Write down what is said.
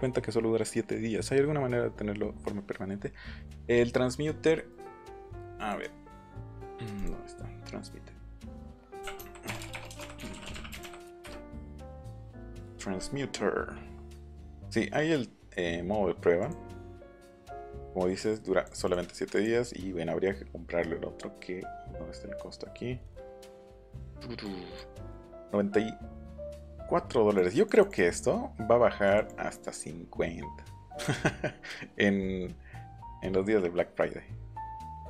cuenta que solo dura 7 días. ¿Hay alguna manera de tenerlo de forma permanente? El transmuter, a ver, ¿dónde está? Transmuter. Sí, hay el modo de prueba. Como dices, dura solamente 7 días. Y bueno, habría que comprarle el otro que... ¿Dónde está el costo aquí? $94. Yo creo que esto va a bajar hasta 50 en los días de Black Friday.